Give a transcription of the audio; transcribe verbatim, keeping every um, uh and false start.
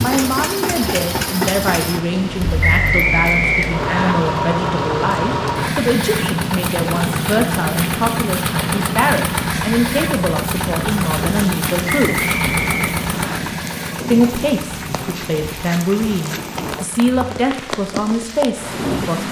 My mommy and dad, thereby rearranging the natural balance between animal and vegetable life, so the Egyptians made their once fertile and populous country barren and incapable of supporting northern and neutral troops. King of Haste, who played the tambourine. The seal of death was on his face, was